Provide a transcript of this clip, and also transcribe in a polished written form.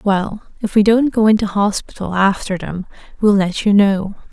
Well, if we don't go into hospital after them, we'll let you know.